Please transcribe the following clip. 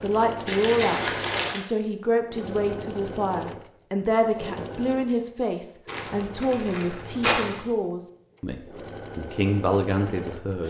The lights were all out, and so he groped his way through the fire, and there the cat flew in his face and tore him with teeth and claws. And King Ballagante III